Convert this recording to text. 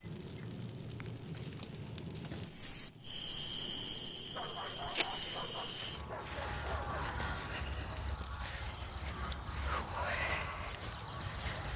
(no speech)